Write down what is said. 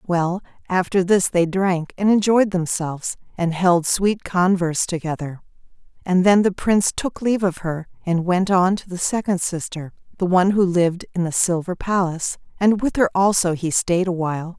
Well, after this they drank and enjoyed themselves, and held sweet converse together. And then the prince took leave of her, and went on to the second sister, the one who lived in the silver palace, and with her also he stayed a while,